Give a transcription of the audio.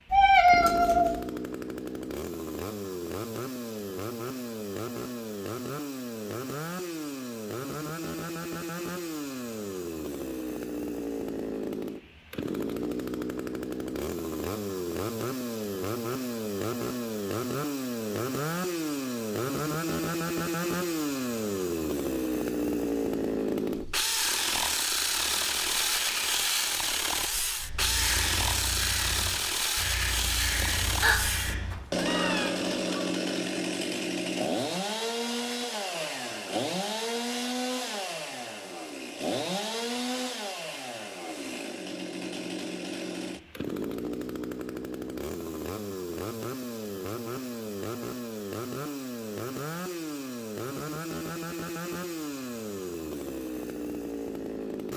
(no speech)